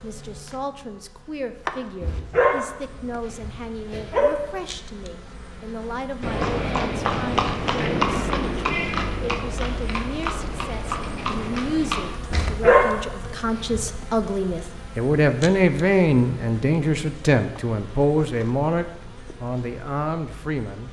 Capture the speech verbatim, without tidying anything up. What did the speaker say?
Mister Saltram's queer figure, his thick nose and hanging lip were fresh to me. In the light of my old friend's kind and symmetry, they presented near success in amusing the refuge of conscious ugliness. It would have been a vain and dangerous attempt to impose a monarch on the armed freeman